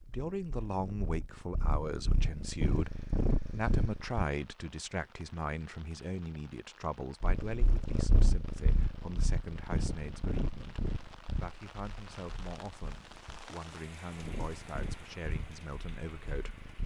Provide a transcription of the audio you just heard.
During the long wakeful hours which ensued, Latimer tried to distract his mind from his own immediate troubles by dwelling with decent sympathy on the second housemaid's bereavement, but he found himself more often wondering how many Boy Scouts were sharing his Melton overcoat.